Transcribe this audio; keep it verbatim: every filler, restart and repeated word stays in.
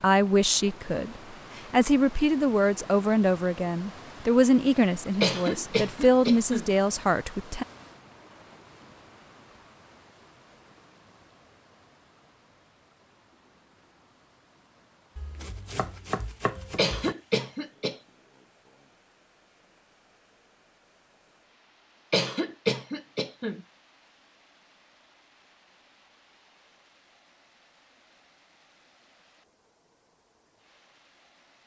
I wish she could." As he repeated the words over and over again, there was an eagerness in his voice that filled Missus Dale's heart with tenderness.